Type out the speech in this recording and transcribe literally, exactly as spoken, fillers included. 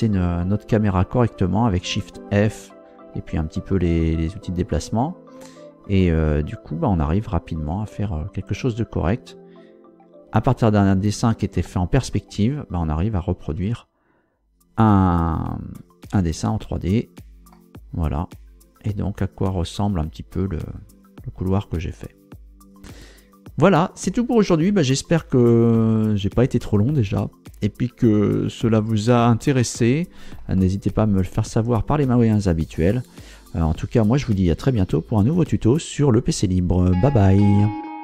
notre caméra correctement avec Shift F et puis un petit peu les, les outils de déplacement. Et euh, du coup, bah, on arrive rapidement à faire euh, quelque chose de correct. À partir d'un dessin qui était fait en perspective, bah, on arrive à reproduire un, un dessin en trois D. Voilà. Et donc à quoi ressemble un petit peu le, le couloir que j'ai fait. Voilà, c'est tout pour aujourd'hui. Bah, j'espère que j'ai pas été trop long déjà. Et puis que cela vous a intéressé. N'hésitez pas à me le faire savoir par les moyens habituels. Euh, en tout cas, moi je vous dis à très bientôt pour un nouveau tuto sur le P C libre. Bye bye.